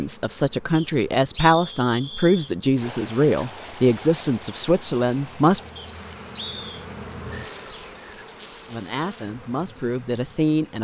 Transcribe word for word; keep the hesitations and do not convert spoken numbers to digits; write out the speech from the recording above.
of such a country as Palestine proves that Jesus is real. The existence of Switzerland must and Athens must prove that Athene and